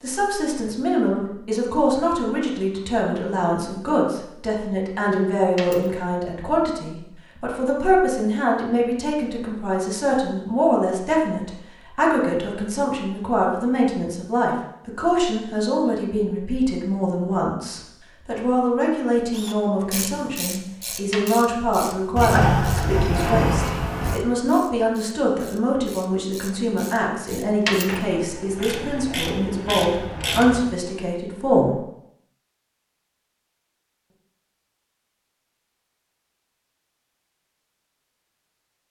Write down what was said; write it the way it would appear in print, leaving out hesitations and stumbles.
The subsistence minimum is of course not a rigidly determined allowance of goods, definite and invariable in kind and quantity, but for the purpose in hand it may be taken to comprise a certain, more or less definite, aggregate of consumption required for the maintenance of life. The caution has already been repeated more than once, that while the regulating norm of consumption is in large part the requirement of conspicuous waste, it must not be understood that the motive on which the consumer acts in any given case is this principle in its bold, unsophisticated form.